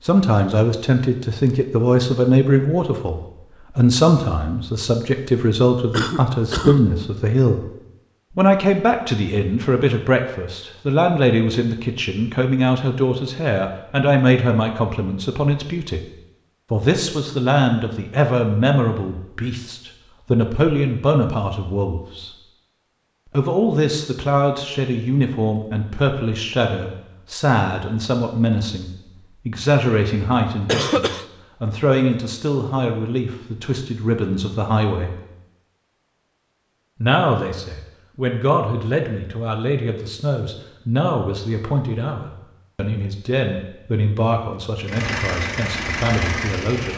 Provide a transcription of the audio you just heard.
Sometimes I was tempted to think it the voice of a neighbouring waterfall, and sometimes the subjective result of the utter stillness of the hill. When I came back to the inn for a bit of breakfast, the landlady was in the kitchen combing out her daughter's hair, and I made her my compliments upon its beauty. For this was the land of the ever-memorable beast, the Napoleon Bonaparte of wolves. Over all this the clouds shed a uniform and purplish shadow, sad and somewhat menacing, exaggerating height and distance, and throwing into still higher relief the twisted ribbons of the highway. Now, they said, when God had led me to Our Lady of the Snows, now was the appointed hour, and in his den than embark on such an enterprise against the family theologian.